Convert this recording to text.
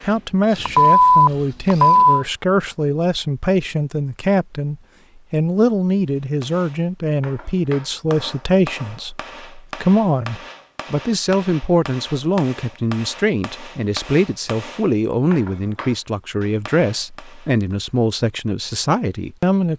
Count Timascheff and the lieutenant were scarcely less impatient than the captain, and little needed his urgent and repeated solicitations. "Come on." But this self-importance was long kept in restraint, and displayed itself fully only with increased luxury of dress, and in a small section of society. "I'm going to